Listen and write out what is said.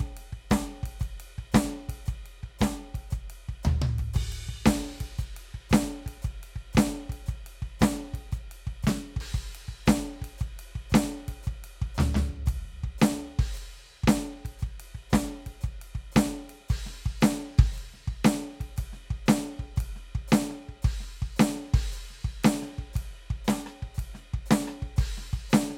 (no speech)